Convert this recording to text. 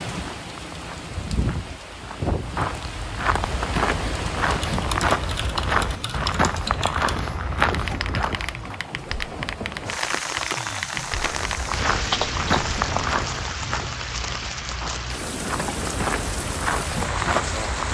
(no speech)